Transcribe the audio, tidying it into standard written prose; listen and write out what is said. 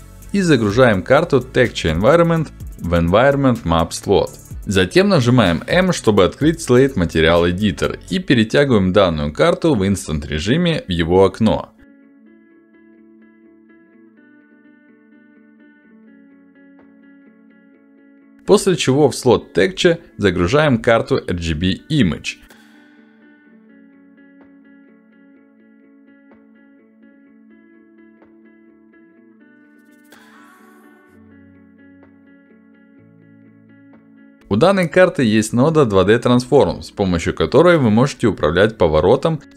И загружаем карту Texture Environment в Environment Map Slot. Затем нажимаем M, чтобы открыть Slate Material Editor. И перетягиваем данную карту в Instant режиме в его окно. После чего в слот Texture загружаем карту RGB Image. У данной карты есть нода 2D Transform, с помощью которой вы можете управлять поворотом